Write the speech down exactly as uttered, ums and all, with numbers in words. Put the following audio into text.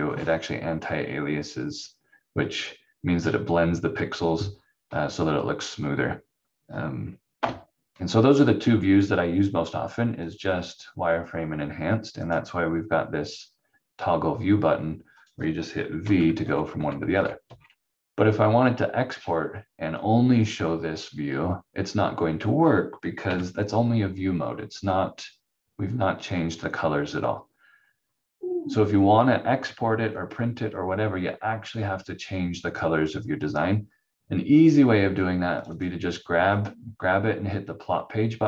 it actually anti-aliases, which means that it blends the pixels uh, so that it looks smoother. Um, and so those are the two views that I use most often, is just wireframe and enhanced. And that's why we've got this toggle view button where you just hit V to go from one to the other. But if I wanted to export and only show this view, it's not going to work because that's only a view mode. It's not, we've not changed the colors at all. So if you want to export it or print it or whatever, you actually have to change the colors of your design. An easy way of doing that would be to just grab, grab it and hit the plot page button.